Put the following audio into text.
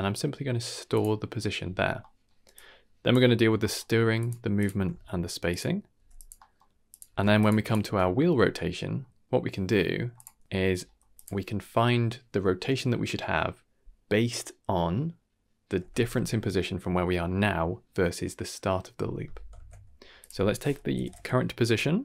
and I'm simply going to store the position there. Then we're going to deal with the steering, the movement, and the spacing. And then when we come to our wheel rotation, what we can do is we can find the rotation that we should have based on the difference in position from where we are now versus the start of the loop. So let's take the current position